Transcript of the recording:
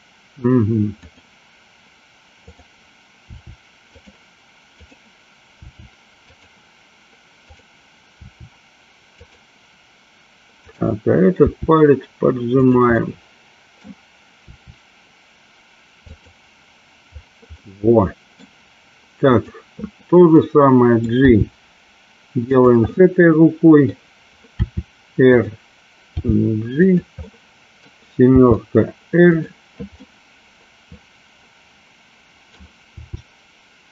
Так, а этот палец поджимаем. Во. Так, то же самое G делаем с этой рукой. R, G, семерка R.